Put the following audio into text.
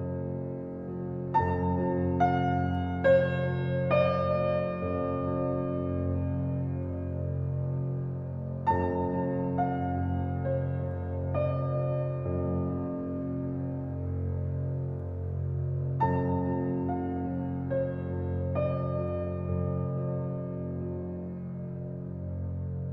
(no speech)